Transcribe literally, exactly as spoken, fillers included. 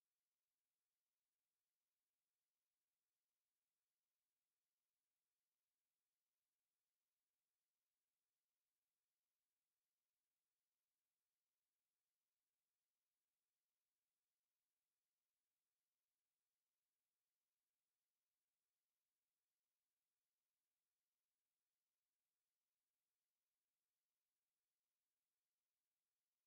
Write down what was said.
(no speech)